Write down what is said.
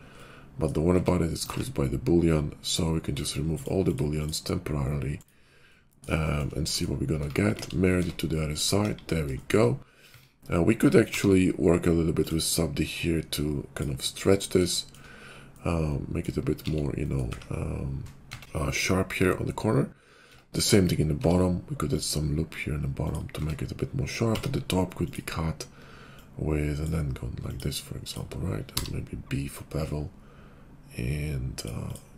but the one about it is caused by the boolean, so we can just remove all the booleans temporarily and see what we're gonna get. Mirrored it to the other side, there we go. We could actually work a little bit with subd here to kind of stretch this, make it a bit more, you know, sharp here on the corner. The same thing in the bottom, we could add some loop here in the bottom to make it a bit more sharp, and the top could be cut with an end gun like this, for example, right? And maybe B for bevel, and